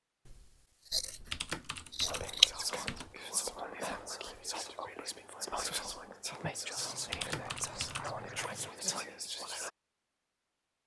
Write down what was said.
(no speech)